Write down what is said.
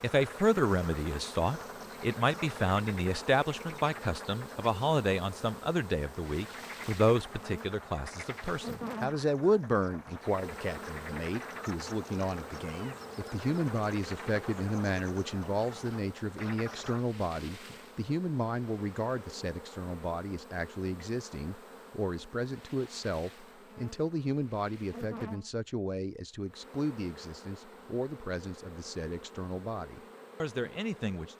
If a further remedy is sought, it might be found in the establishment by custom of a holiday on some other day of the week for those particular classes of person. How does that wood burn? Inquired the captain of the mate, who was looking on at the game. If the human body is affected in a manner which involves the nature of any external body, the human mind will regard the said external body as actually existing, or as present to itself, until the human body be affected in such a way as to exclude the existence or the presence of the said external body. Is there anything which